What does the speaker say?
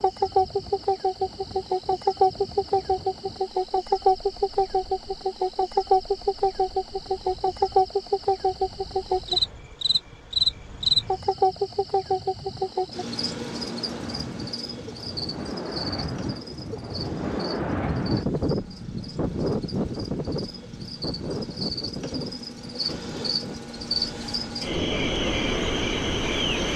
(no speech)